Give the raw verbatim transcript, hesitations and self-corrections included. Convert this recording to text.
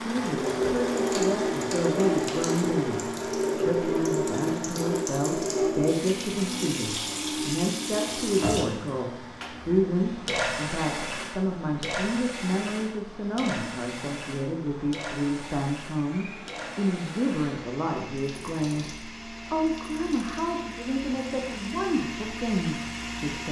Next up to the board called Susan. In fact, some of my strongest memories of Sonoma are associated with these three Spanish homes. In exuberant delight, he exclaimed, "Oh, Grandma, how do you think of such wonderful things?"